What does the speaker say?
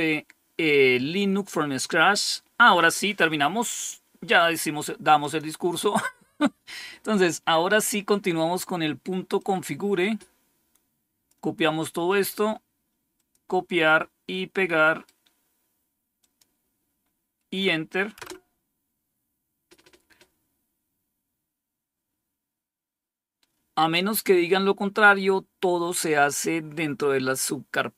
Linux from Scratch. Ahora sí terminamos, ya damos el discurso. Entonces ahora sí continuamos con el punto configure. Copiamos todo esto, copiar y pegar y enter. A menos que digan lo contrario, todo se hace dentro de la subcarpeta